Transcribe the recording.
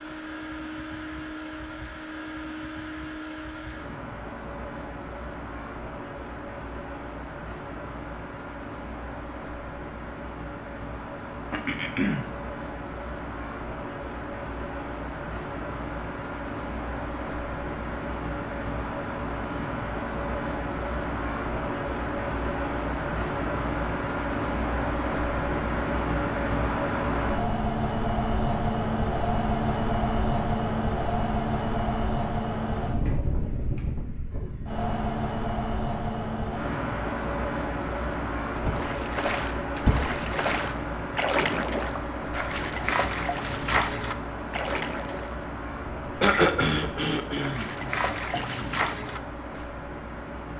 (no speech)